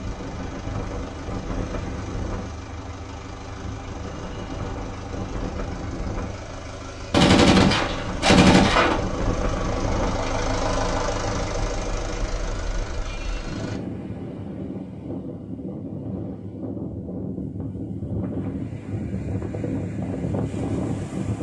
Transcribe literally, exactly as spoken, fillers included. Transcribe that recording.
(no speech)